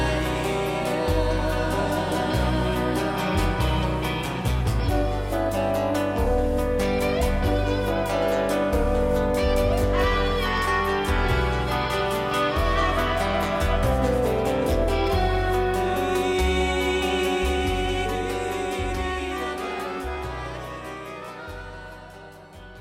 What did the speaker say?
(no speech)